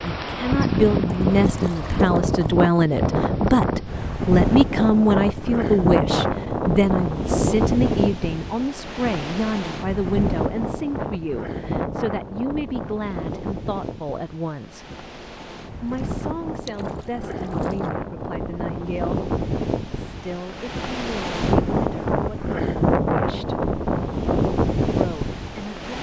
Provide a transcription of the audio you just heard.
You cannot build the nest in the palace to dwell in it, but let me come when I feel the wish. Then I will sit in the evening on the spray yonder by the window and sing for you, so that you may be glad and thoughtful at once." "My song sounds best in dreams," replied the Nightingale. "Still, if you will, you may grant her what the Crow wished." The Crow and a